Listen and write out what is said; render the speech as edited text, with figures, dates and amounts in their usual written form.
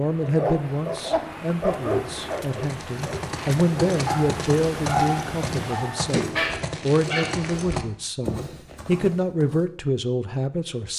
It had been once, and but once, at Hampton, and when there he had failed in being comfortable himself, or in making the Woodwards so, he could not revert to his old habits or